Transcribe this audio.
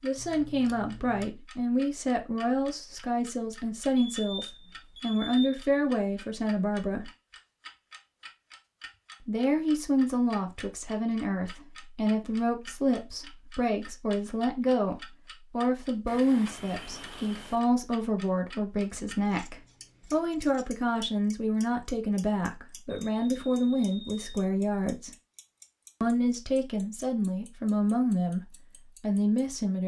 The sun came up bright, and we set royals, skysails, and setting sails, and were under fair way for Santa Barbara. There he swings aloft twixt heaven and earth, and if the rope slips, breaks, or is let go, or if the bowline slips, he falls overboard or breaks his neck. Owing to our precautions, we were not taken aback, but ran before the wind with square yards. One is taken suddenly from among them, and they miss him at